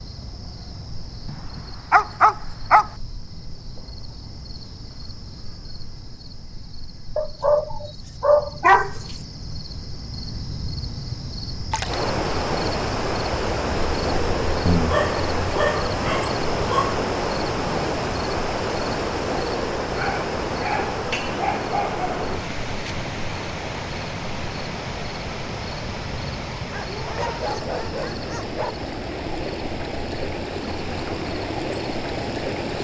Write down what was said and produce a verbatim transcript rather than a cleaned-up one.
(no speech)